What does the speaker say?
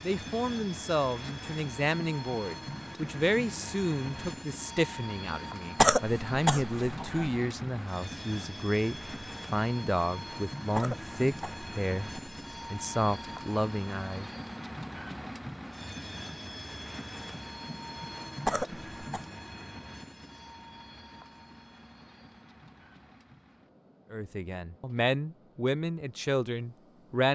They formed themselves into an examining board, which very soon took the stiffening out of me. By the time he had lived 2 years in the house he was a great, fine dog, with long, thick hair and soft, loving eyes. Earth again. Men, women, and children ran